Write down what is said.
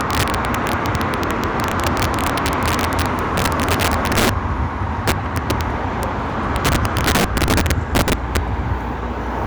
(no speech)